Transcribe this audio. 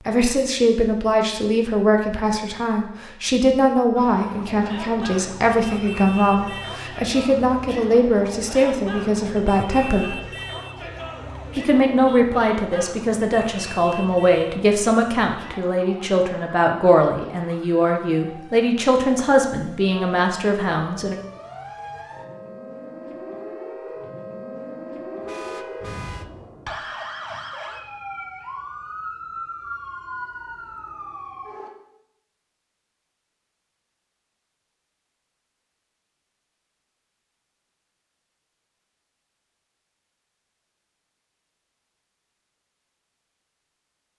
Ever since she had been obliged to leave her work and pass her time, she did not know why, in counting cabbages, everything had gone wrong, and she could not get a laborer to stay with her because of her bad temper. He could make no reply to this because the Duchess called him away to give some account to Lady Chiltern about Goarly and the URU, Lady Chiltern's husband being a master of hounds and